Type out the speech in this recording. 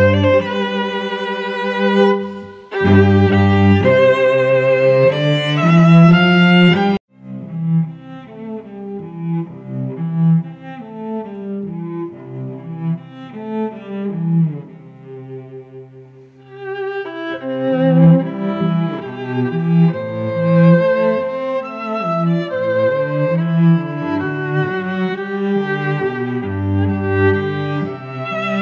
(no speech)